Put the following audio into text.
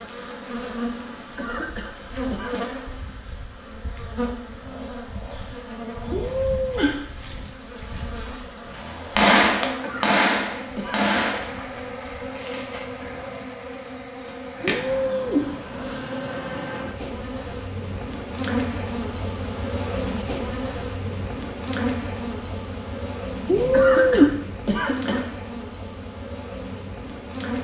(no speech)